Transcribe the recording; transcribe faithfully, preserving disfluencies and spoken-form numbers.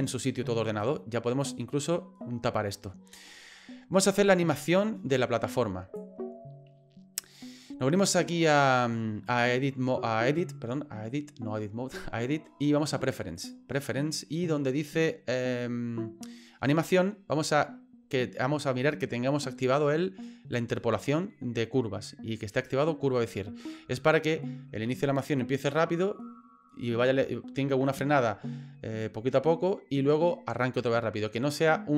en su sitio todo ordenado, ya podemos incluso tapar esto. Vamos a hacer la animación de la plataforma. Nos venimos aquí a, a, edit, a edit, perdón, a edit, no a edit mode, a edit, y vamos a preference, preference, y donde dice eh, animación, vamos a, que, vamos a mirar que tengamos activado el, la interpolación de curvas, y que esté activado curva Bezier. Es para que el inicio de la animación empiece rápido, y vaya, tenga una frenada eh, poquito a poco, y luego arranque otra vez rápido, que no sea un